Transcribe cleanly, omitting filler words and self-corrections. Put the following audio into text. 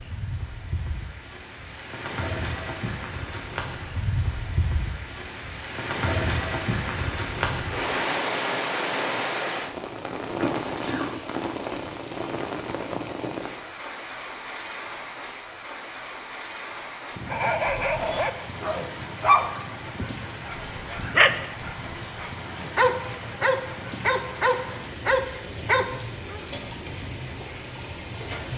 (no speech)